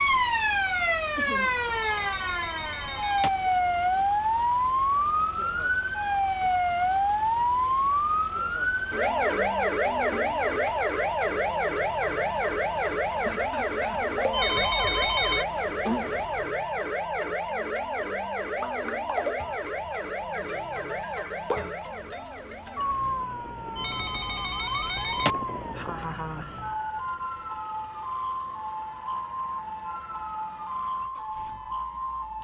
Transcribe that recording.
(no speech)